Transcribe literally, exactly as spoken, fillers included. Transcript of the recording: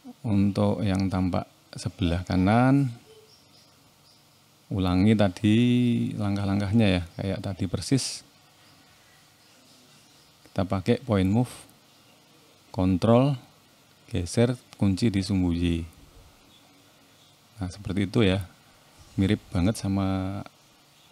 Untuk yang tampak sebelah kanan, ulangi tadi langkah-langkahnya ya, kayak tadi persis. Kita pakai point move, kontrol, geser, kunci di sumbu Y. Nah seperti itu ya, mirip banget sama